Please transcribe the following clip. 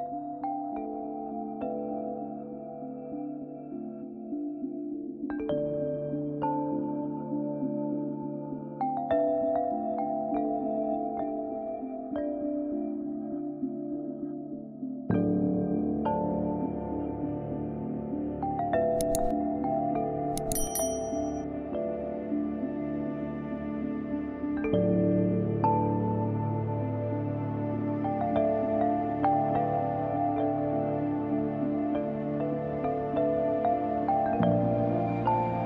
(no speech)